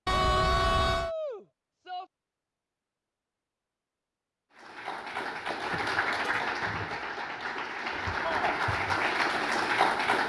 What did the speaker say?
(no speech)